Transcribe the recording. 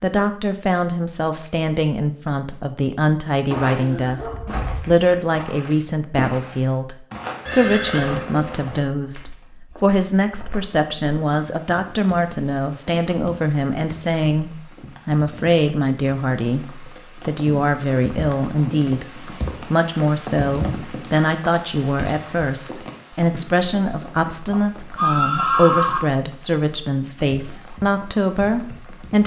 The doctor found himself standing in front of the untidy writing desk, littered like a recent battlefield. Sir Richmond must have dozed, for his next perception was of Dr. Martineau standing over him and saying, "I'm afraid, my dear Hardy, that you are very ill indeed, much more so than I thought you were at first." An expression of obstinate calm overspread Sir Richmond's face. In October,